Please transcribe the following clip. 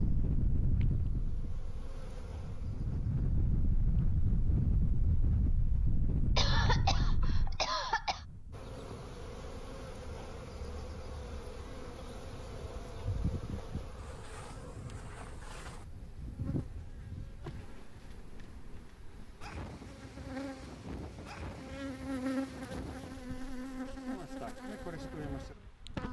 Koristuu ilmassa.